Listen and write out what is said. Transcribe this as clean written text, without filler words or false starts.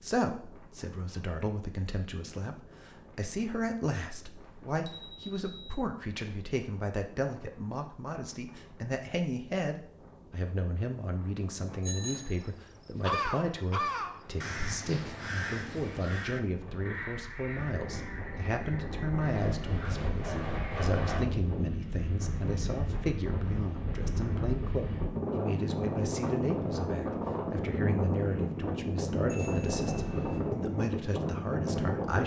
"So," said Rosa Dartle, with a contemptuous laugh, "I see her at last! Why, he was a poor creature to be taken by that delicate mock modesty and that hanging head." I have known him, on reading something in the newspaper that might apply to her, take up his stick and go forth on a journey of 3 or 4 miles. I happened to turn my eyes toward this place, as I was thinking of many things, and I saw a figure beyond, dressed in a plain cloak. He made his way by sea to Naples and back, after hearing the narrative to which Miss Dartle had assisted, that might have touched the hardest heart I